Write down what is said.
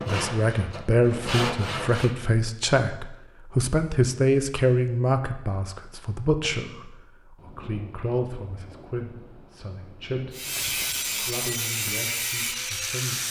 This ragged, barefooted, freckled-faced Jack, who spent his days carrying market baskets for the butcher, or clean clothes for Mrs. Quinn, selling chips, scrubbing the empty